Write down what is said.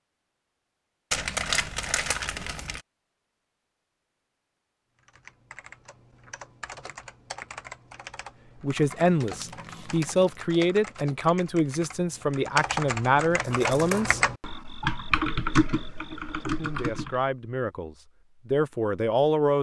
which is endless, be self-created, and come into existence from the action of matter and the elements, to whom they ascribed miracles. Therefore, they all arose